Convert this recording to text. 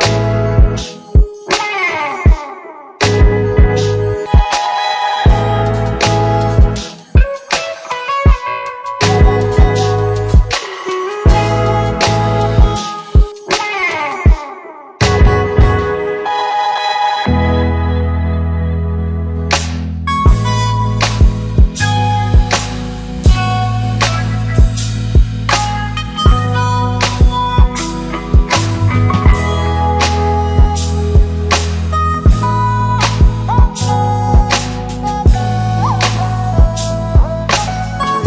(no speech)